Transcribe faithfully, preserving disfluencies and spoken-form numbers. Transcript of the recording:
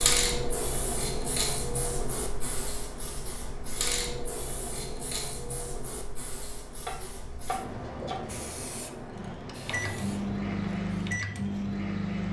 (no speech)